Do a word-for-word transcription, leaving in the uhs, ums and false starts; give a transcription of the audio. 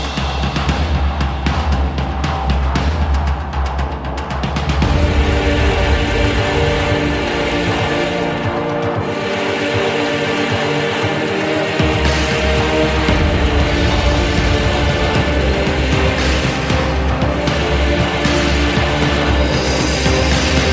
(no speech)